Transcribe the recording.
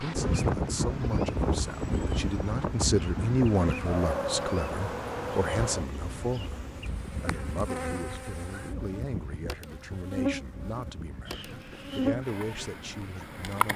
The princess thought so much of herself that she did not consider any one of her lovers clever or handsome enough for her. And her mother, who was getting really angry at her determination not to be married, began to wish that she had none of